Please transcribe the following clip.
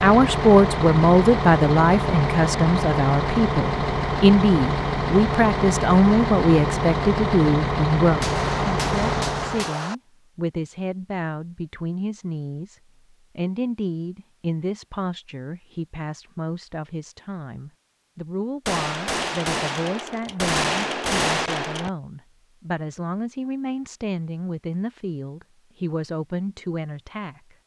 Our sports were molded by the life and customs of our people. Indeed, we practiced only what we expected to do when grown. He sat sitting, with his head bowed between his knees, and indeed, in this posture he passed most of his time. The rule was that if a boy sat down, he was let alone, but as long as he remained standing within the field, he was open to an attack.